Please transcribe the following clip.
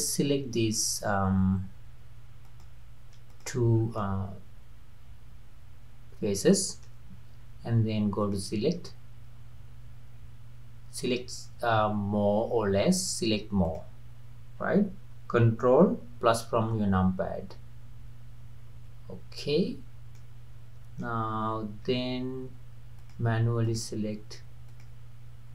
select this two faces and then go to select more or less, select more, right? Control plus from your numpad. Okay, now then manually select